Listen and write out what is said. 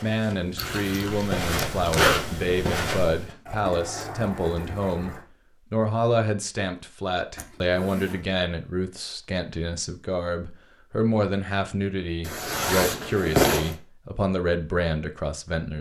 Man and tree, woman and flower, babe and bud, palace, temple and home. Norhala had stamped flat. I wondered again at Ruth's scantiness of garb, her more than half nudity, wet curiously, upon the red brand across Ventnor's